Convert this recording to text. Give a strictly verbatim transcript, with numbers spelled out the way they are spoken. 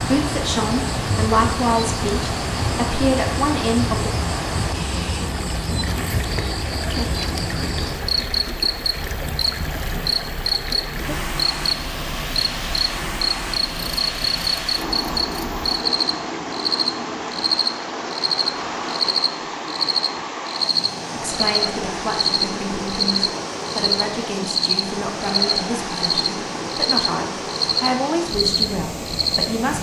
Boots that shone, and likewise feet, appeared at one end of the exclaimed with a clutch of the Cringletons that a grudge against you for not coming into his possession, but not I. I have always wished you well, but you must